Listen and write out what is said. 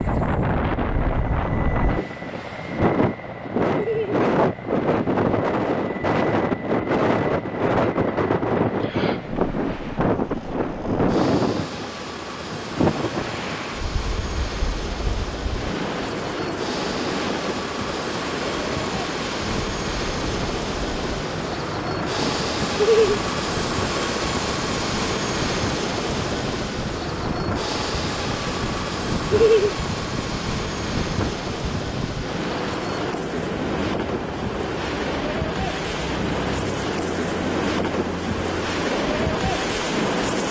(no speech)